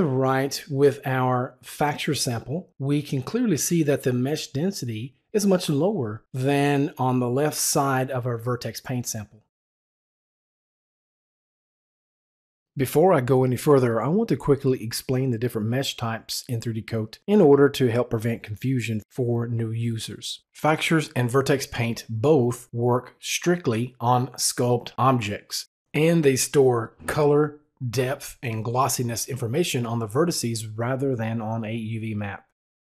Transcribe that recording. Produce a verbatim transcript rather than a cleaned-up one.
Right, with our factor sample, we can clearly see that the mesh density is much lower than on the left side of our vertex paint sample. Before I go any further, I want to quickly explain the different mesh types in three D Coat in order to help prevent confusion for new users. Factures and vertex paint both work strictly on sculpt objects, and they store color, depth, and glossiness information on the vertices rather than on a U V map.